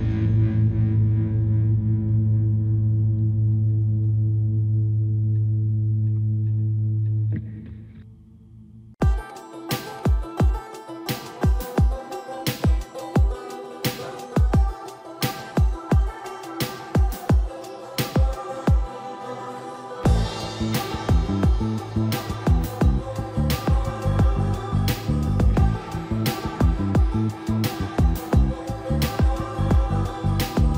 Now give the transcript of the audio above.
(no speech)